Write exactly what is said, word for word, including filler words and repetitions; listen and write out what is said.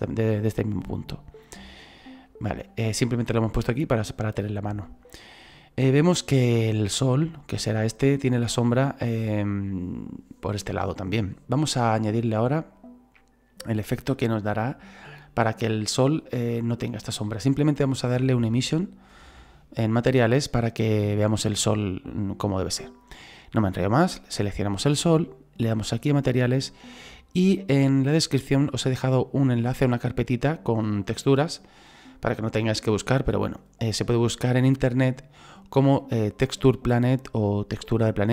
de, de este mismo punto. Vale, eh, simplemente lo hemos puesto aquí para, para tener la mano. Eh, vemos que el sol, que será este, tiene la sombra eh, por este lado también. Vamos a añadirle ahora el efecto que nos dará para que el sol eh, no tenga esta sombra. Simplemente vamos a darle un emission en materiales para que veamos el sol como debe ser. No me enrollo más, seleccionamos el sol, le damos aquí a materiales y en la descripción os he dejado un enlace a una carpetita con texturas para que no tengáis que buscar, pero bueno, eh, se puede buscar en internet como eh, Texture Planet o textura de planeta.